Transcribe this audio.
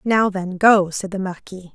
"Now then, go," said the Marquis.